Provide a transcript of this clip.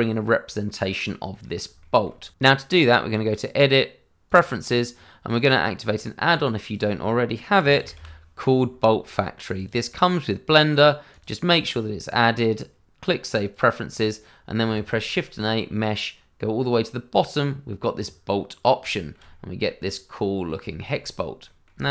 bring in a representation of this bolt. Now to do that, we're going to go to Edit, Preferences, and we're going to activate an add-on if you don't already have it, called Bolt Factory. This comes with Blender. Just make sure that it's added, click Save Preferences, and then when we press Shift and A, Mesh, go all the way to the bottom, we've got this bolt option, and we get this cool looking hex bolt.